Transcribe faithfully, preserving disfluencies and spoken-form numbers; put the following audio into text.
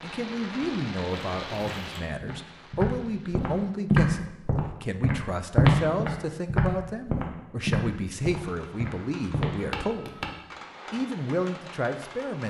And can we really know about all these matters, or will we be only guessing? Can we trust ourselves to think about them? Or shall we be safer if we believe what we are told? Even willing to try experimenting